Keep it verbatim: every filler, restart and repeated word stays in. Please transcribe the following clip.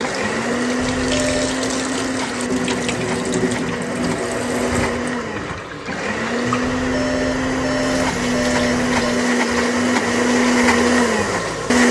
(no speech)